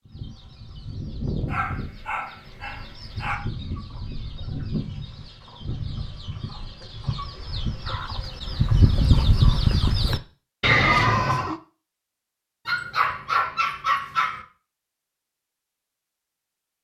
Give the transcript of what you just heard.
(no speech)